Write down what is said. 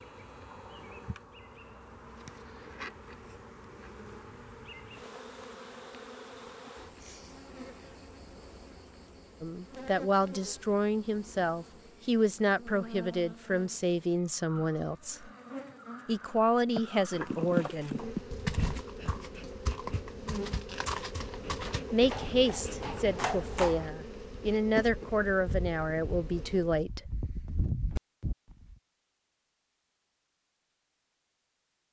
That while destroying himself, he was not prohibited from saving someone else. Equality has an organ. Make haste, said Kofeha. In another quarter of an hour it will be too late.